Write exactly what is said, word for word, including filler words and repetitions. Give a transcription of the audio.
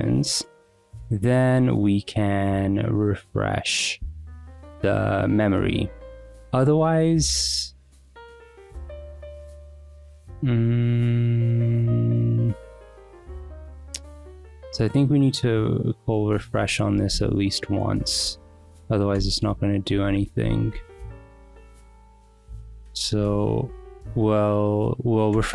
then we can refresh the memory. Otherwise, mm, so I think we need to call refresh on this at least once. Otherwise, it's not going to do anything. So, well, we'll refresh.